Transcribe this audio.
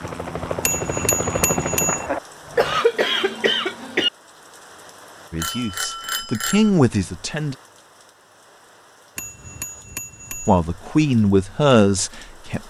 His youths, the king with his attendants, while the queen with hers kept